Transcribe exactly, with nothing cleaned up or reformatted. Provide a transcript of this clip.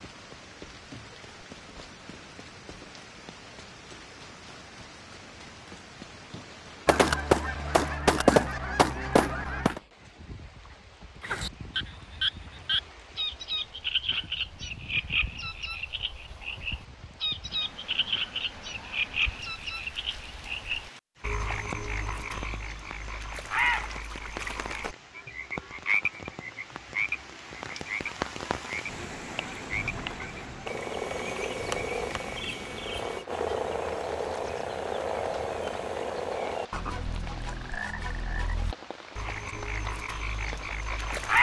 (no speech)